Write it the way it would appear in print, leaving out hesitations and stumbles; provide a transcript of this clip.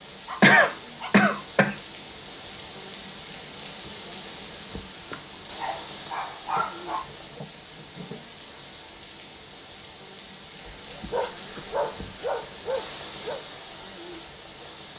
(no speech)